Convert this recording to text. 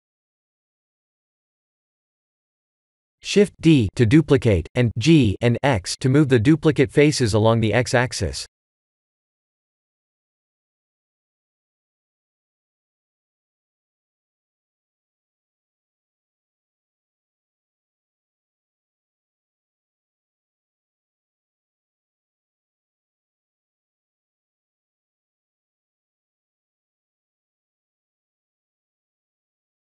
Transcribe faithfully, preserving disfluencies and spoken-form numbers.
Shift D to duplicate, and G and X to move the duplicate faces along the X-axis.